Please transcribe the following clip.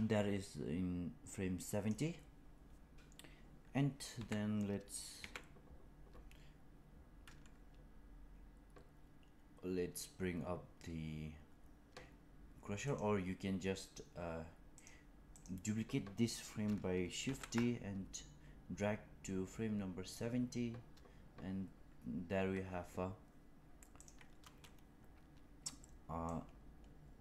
that is in frame 70. And then let's bring up the crusher, or you can just duplicate this frame by Shift D and drag to frame number 70, and there we have